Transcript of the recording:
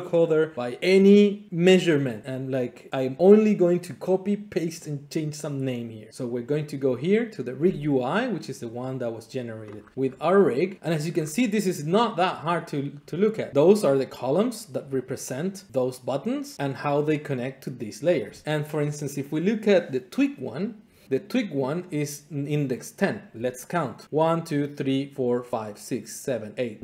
color by any measurement, and like I'm only going to copy, paste, and change some name here. So we're going to go here to the rig UI, which is the one that was generated with our rig. And as you can see, this is not that hard to look at. Those are the columns that represent those buttons and how they connect to these layers. And for instance, if we look at the twig one, the twig one is index 10. Let's count. 1, 2, 3, 4, 5, 6, 7, 8,